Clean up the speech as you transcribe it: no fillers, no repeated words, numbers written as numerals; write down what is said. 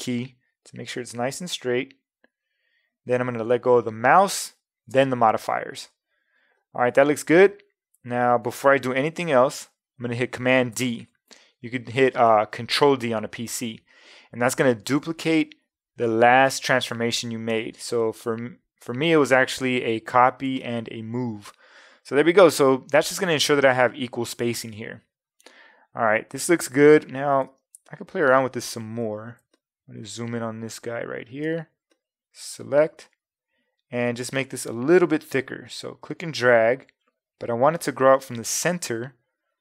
key to make sure it's nice and straight. Then I'm going to let go of the mouse, then the modifiers. All right, that looks good. Now, before I do anything else, I'm going to hit Command D. You could hit Control D on a PC. And that's going to duplicate the last transformation you made. So for me, it was actually a copy and a move. So there we go. So that's just going to ensure that I have equal spacing here. All right, this looks good. Now, I can play around with this some more. I'm going to zoom in on this guy right here. Select. And just make this a little bit thicker. So click and drag. But I want it to grow out from the center